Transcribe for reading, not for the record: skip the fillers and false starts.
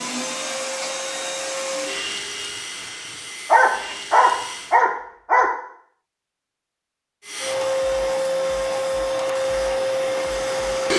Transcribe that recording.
(no speech)